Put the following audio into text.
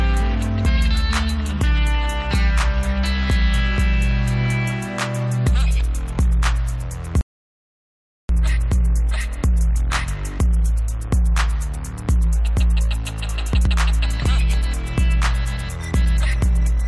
(no speech)